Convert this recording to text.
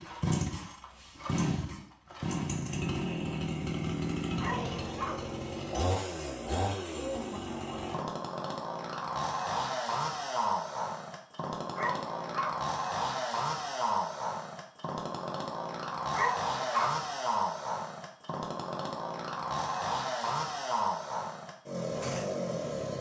(no speech)